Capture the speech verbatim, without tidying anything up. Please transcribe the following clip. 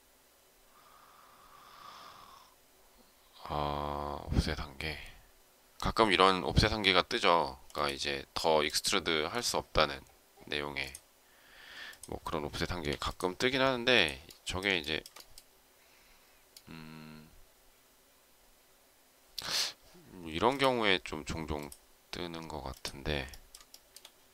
아, 옵셋 한계. 가끔 이런 옵셋 한계가 뜨죠. 그러니까 이제 더 익스트루드 할 수 없다는 내용의 뭐 그런 옵셋 한계 가끔 뜨긴 하는데, 저게 이제 음 이런 경우에 좀 종종 뜨는 것 같은데,